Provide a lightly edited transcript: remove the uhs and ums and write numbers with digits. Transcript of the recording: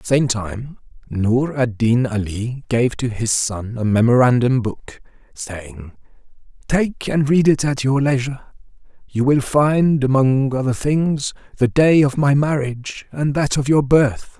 Same time, Nur ad-Din Ali gave to his son a memorandum book, saying, "Take and read it at your leisure. You will find, among other things, the day of my marriage and that of your birth.